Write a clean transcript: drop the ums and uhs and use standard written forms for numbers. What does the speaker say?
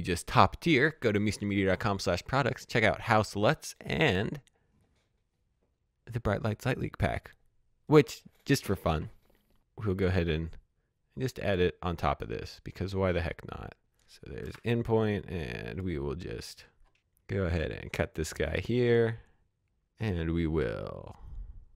just top tier, go to meisnermedia.com/products, check out House Lutz and the Bright Lights Light Leak pack, which, just for fun, we'll go ahead and just add it on top of this, because why the heck not? So there's endpoint, and we will just go ahead and cut this guy here, and we will